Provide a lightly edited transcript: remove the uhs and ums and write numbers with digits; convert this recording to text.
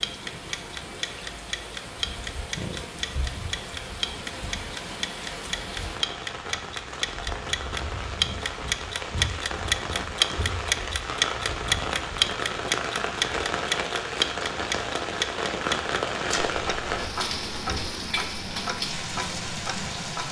(no speech)